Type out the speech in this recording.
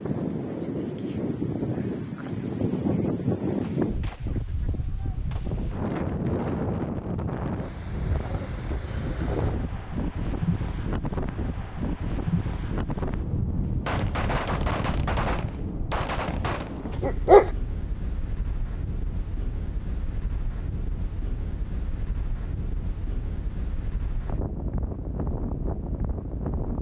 (no speech)